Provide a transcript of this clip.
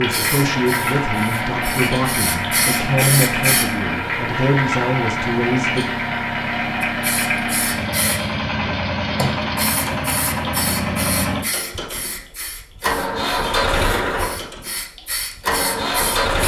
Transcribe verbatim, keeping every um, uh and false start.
It's associated with him is Doctor Barton, the canon of Canterbury, and their desire was to raise the...